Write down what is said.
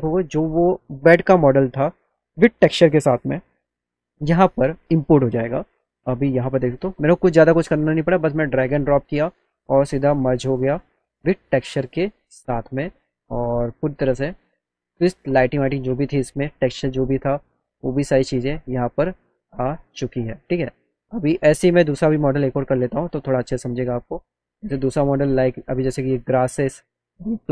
तो जो वो बेड का मॉडल था विथ टेक्सचर के साथ में यहाँ पर इंपोर्ट हो जाएगा। अभी यहाँ पर देख तो मेरे को कुछ ज़्यादा कुछ करना नहीं पड़ा, बस मैं ड्रैग एंड ड्रॉप किया और सीधा मर्ज हो गया विथ टेक्सचर के साथ में। और पूरी तरह से इस लाइटिंग वाइटिंग जो भी थी इसमें, टेक्सचर जो भी था, वो भी सारी चीज़ें यहाँ पर आ चुकी है। ठीक है, अभी ऐसे ही मैं दूसरा भी मॉडल एक और कर लेता हूँ तो थोड़ा अच्छे समझेगा आपको। जैसे दूसरा मॉडल लाइक अभी जैसे कि ग्रासेस